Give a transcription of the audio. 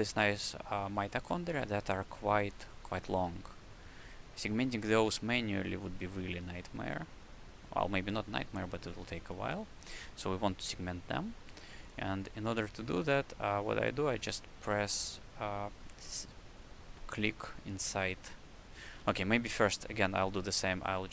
These nice mitochondria that are quite long. Segmenting those manually would be really nightmare. Well, maybe not nightmare, but it will take a while. So we want to segment them. And in order to do that, what I do, I just press click inside. Okay, maybe first, again, I'll do the same. I'll